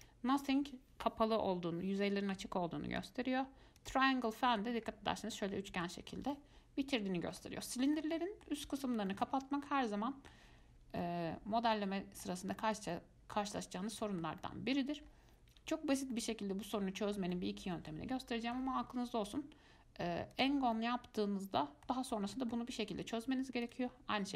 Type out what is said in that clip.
Nothing kapalı olduğunu, yüzeylerin açık olduğunu gösteriyor. Triangle fan de dikkat ederseniz şöyle üçgen şekilde bitirdiğini gösteriyor. Silindirlerin üst kısımlarını kapatmak her zaman modelleme sırasında karşılaşacağınız sorunlardan biridir. Çok basit bir şekilde bu sorunu çözmenin bir iki yöntemini göstereceğim ama aklınızda olsun. Engon yaptığınızda daha sonrasında bunu bir şekilde çözmeniz gerekiyor. Aynı